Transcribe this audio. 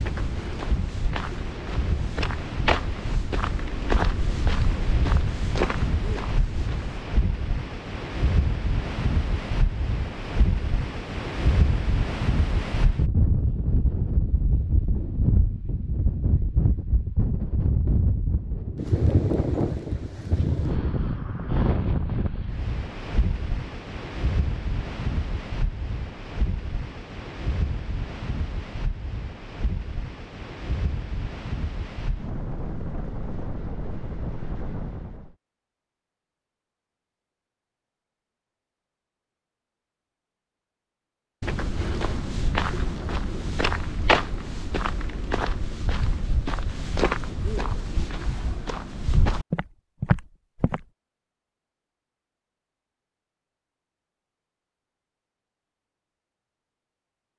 (no speech)